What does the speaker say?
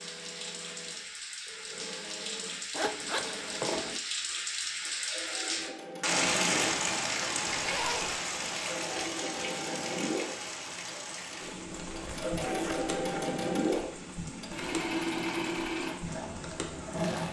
(no speech)